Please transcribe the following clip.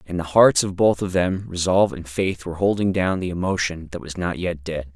In the hearts of both of them, resolve and faith were holding down the emotion that was not yet dead.